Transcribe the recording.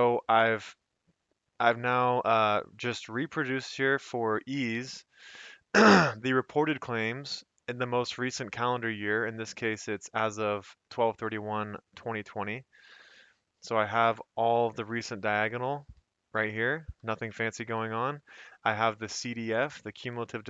So I've now just reproduced here for ease the reported claims in the most recent calendar year. In this case, it's as of 12/31/2020. So I have all of the recent diagonal right here, nothing fancy going on. I have the CDF, the cumulative